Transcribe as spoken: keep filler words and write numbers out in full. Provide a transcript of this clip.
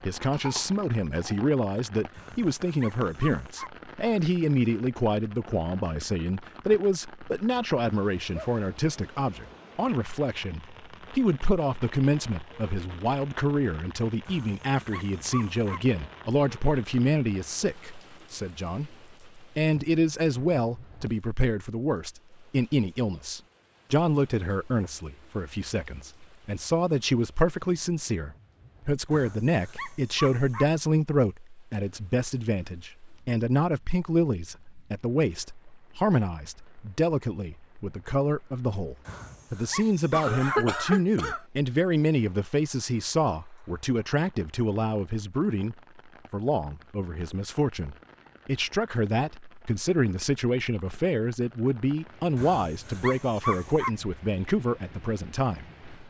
His conscience smote him as he realized that he was thinking of her appearance, and he immediately quieted the qualm by saying that it was but natural admiration for an artistic object. On reflection, he would put off the commencement of his wild career until the evening after he had seen Joe again. "A large part of humanity is sick," said John, "and it is as well to be prepared for the worst in any illness." John looked at her earnestly for a few seconds, and saw that she was perfectly sincere. Put square at the neck, it showed her dazzling throat at its best advantage, and a knot of pink lilies at the waist harmonized delicately with the color of the whole. But the scenes about him were too new, and very many of the faces he saw were too attractive to allow of his brooding for long over his misfortune. It struck her that, considering the situation of affairs, it would be unwise to break off her acquaintance with Vancouver at the present time.